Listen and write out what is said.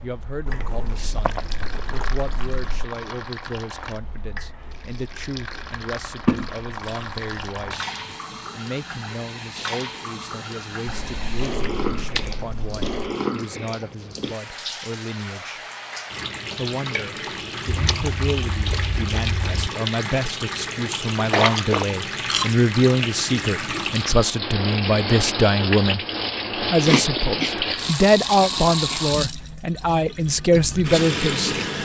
You have heard him call me son. With what word shall I overthrow his confidence in the truth and rectitude of his long-buried wife, and make him know in his old age that he has wasted years of patience upon one who is not of his blood or lineage? The wonder, the incredulity he manifests are my best excuse for my long delay in revealing the secret entrusted to me by this dying woman. As I supposed, dead upon the floor, and I in scarcely better case.